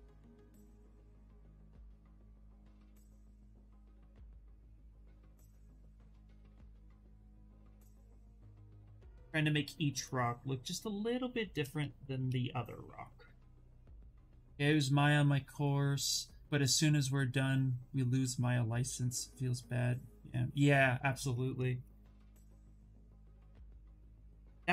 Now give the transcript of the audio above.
Trying to make each rock look just a little bit different than the other rock. Okay, I use Maya on my course, but as soon as we're done, we lose Maya license. Feels bad. Yeah, absolutely.